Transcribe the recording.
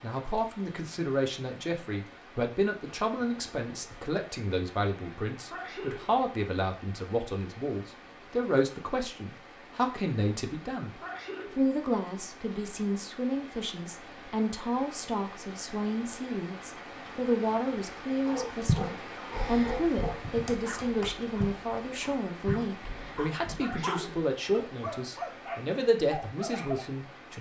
Now, apart from the consideration that Geoffrey, who had been at the trouble and expense of collecting those valuable prints, would hardly have allowed them to rot on his walls, there arose the question, how came they to be damp? Through the glass could be seen swimming fishes and tall stalks of swaying seaweeds, for the water was clear as crystal, and through it they could distinguish even the farther shore of the lake. Though he had to be producible at short notice, whenever the death of Mrs. Wilson should